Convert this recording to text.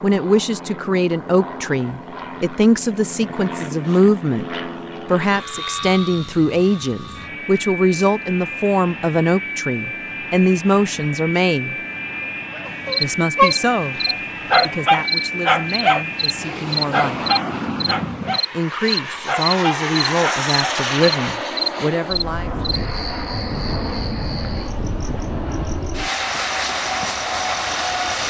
When it wishes to create an oak tree, it thinks of the sequences of movement, perhaps extending through ages, which will result in the form of an oak tree, and these motions are made. This must be so, because that which lives in May is seeking more life. Increase is always a result of active living, whatever life.